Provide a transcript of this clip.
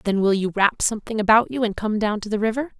Then will you wrap something about you and come down to the river?